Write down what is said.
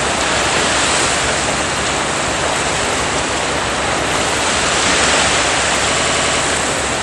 (no speech)